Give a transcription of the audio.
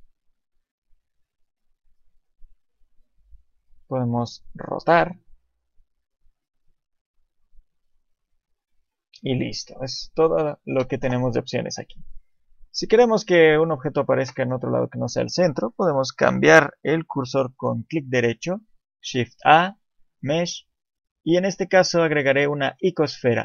Podemos rotar. Y listo. Es todo lo que tenemos de opciones aquí. Si queremos que un objeto aparezca en otro lado que no sea el centro, podemos cambiar el cursor con clic derecho, Shift A, Mesh, y en este caso agregaré una icosfera.